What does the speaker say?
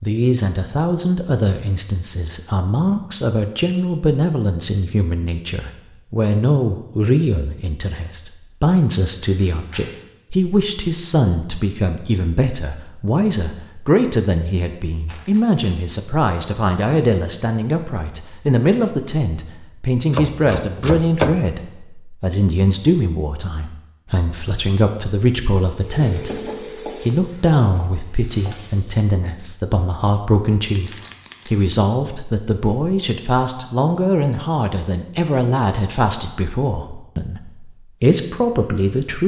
These and 1,000 other instances are marks of a general benevolence in human nature, where no real interest binds us to the object. He wished his son to become even better, wiser, greater than he had been. Imagine his surprise to find Iadilla standing upright in the middle of the tent, painting his breast a brilliant red, as Indians do in wartime. And fluttering up to the ridgepole of the tent, he looked down with pity and tenderness upon the heartbroken chief. He resolved that the boy should fast longer and harder than ever a lad had fasted before. Is probably the truth.